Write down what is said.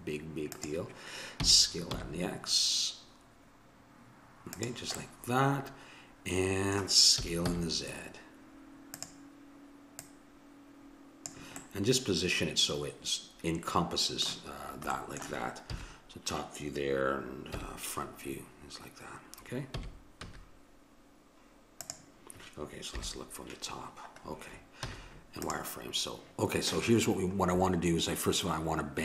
big deal. Scale that in the X. Okay, just like that. And scale in the Z. And just position it so it encompasses that like that. So top view there and front view is like that. Okay. Okay, so let's look from the top. Okay, and wireframe. So okay, so here's what I want to do is first of all I want to bend